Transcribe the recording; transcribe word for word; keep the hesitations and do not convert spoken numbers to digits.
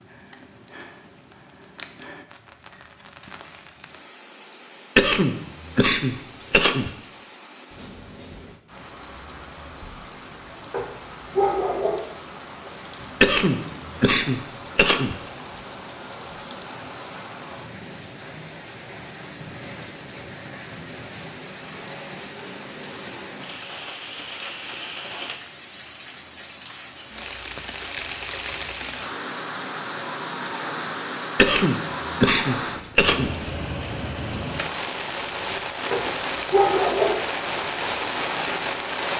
(no speech)